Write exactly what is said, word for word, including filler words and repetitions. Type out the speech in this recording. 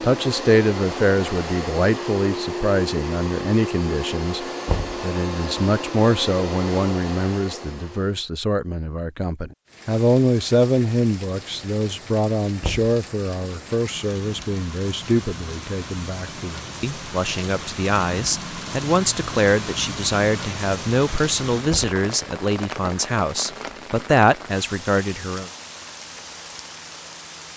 Such a state of affairs would be delightfully surprising under any conditions, but it is much more so when one remembers the diverse assortment of our company. Have only seven hymn books, those brought on shore for our first service being very stupidly taken back to them. Blushing up to the eyes, had once declared that she desired to have no personal visitors at Lady Fawn's house, but that, as regarded her own